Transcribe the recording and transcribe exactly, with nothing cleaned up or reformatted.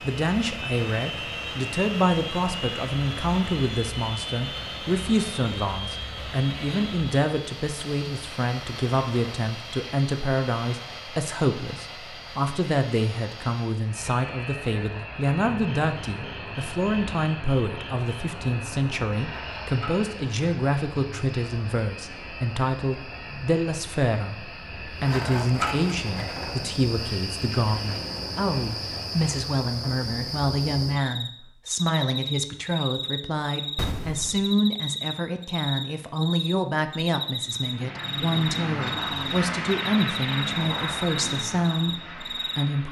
The Danish Irek, deterred by the prospect of an encounter with this monster, refused to advance, and even endeavored to persuade his friend to give up the attempt to enter paradise as hopeless. After that they had come within sight of the favored Leonardo Dati, a Florentine poet of the fifteenth century, composed a geographical treatise in verse entitled Della Sfera, and it is in Asia that he locates the garden. Oh, Missus Welland murmured, while the young man, smiling at his betrothed, replied, "As soon as ever it can, if only you'll back me up, Missus Mingott." One tool was to do anything which might efface the sound and